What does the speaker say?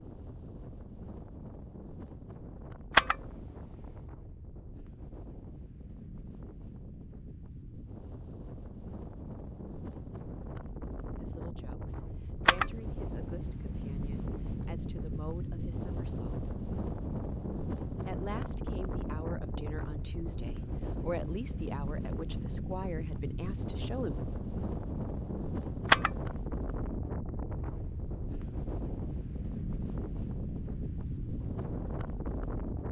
Little jokes, bantering his august companion as to the mode of his somersault. At last came the hour of dinner on Tuesday, or at least the hour at which the squire had been asked to show him.